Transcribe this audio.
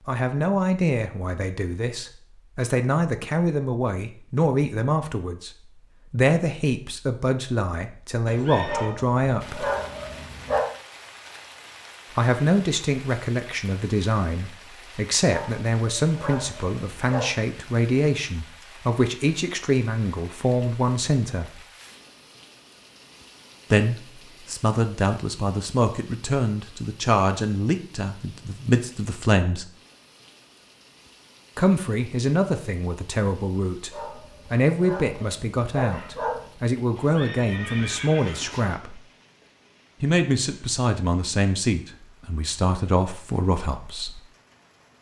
I have no idea why they do this, as they neither carry them away nor eat them afterwards. There the heaps of buds lie till they rot or dry up. I have no distinct recollection of the design, except that there was some principle of fan-shaped radiation, of which each extreme angle formed one centre. Then, smothered doubtless by the smoke, it returned to the charge and leaped out into the midst of the flames. Comfrey is another thing with a terrible root, and every bit must be got out, as it will grow again from the smallest scrap. He made me sit beside him on the same seat, and we started off for Roughhouse.